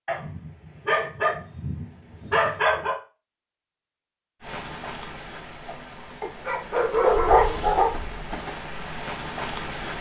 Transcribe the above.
(no speech)